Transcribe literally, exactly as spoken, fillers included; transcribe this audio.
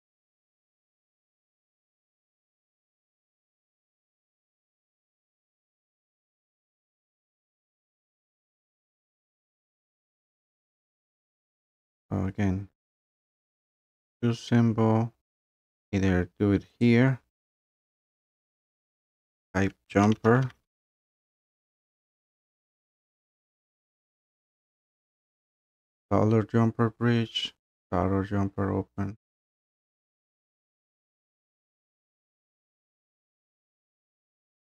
So again, choose symbol, either do it here, type jumper, dollar jumper bridge, dollar jumper open.